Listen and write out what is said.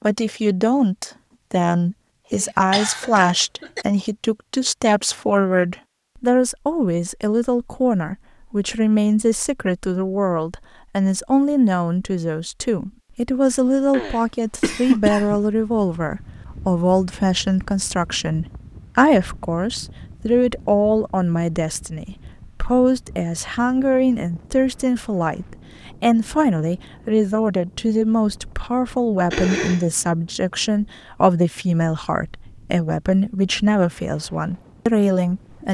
But if you don't, then his eyes flashed and he took 2 steps forward. There is always a little corner which remains a secret to the world and is only known to those 2. It was a little pocket 3-barrel revolver of old-fashioned construction. I, of course, threw it all on my destiny, posed as hungering and thirsting for light, and finally resorted to the most powerful weapon in the subjection of the female heart, a weapon which never fails one, the railing.